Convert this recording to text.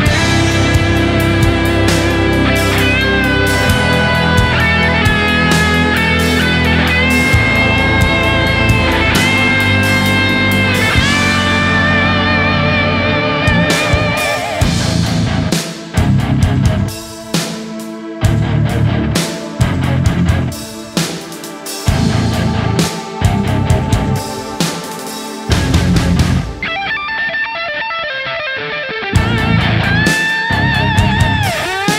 (no speech)